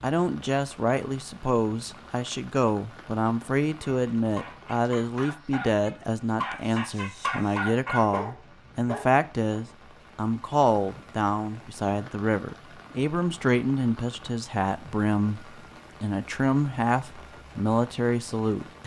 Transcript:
I don't just rightly suppose I should go, but I'm free to admit I'd as lief be dead as not to answer when I get a call. And the fact is, I'm called down beside the river. Abram straightened and touched his hat brim in a trim half-military salute.